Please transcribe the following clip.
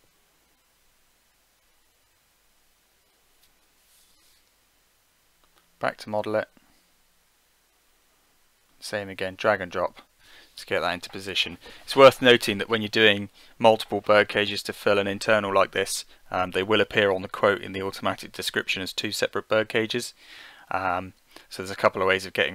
Back to model it. Same again, drag and drop to get that into position. It's worth noting that when you're doing multiple bird cages to fill an internal like this, they will appear on the quote in the automatic description as 2 separate bird cages. So there's a couple of ways of getting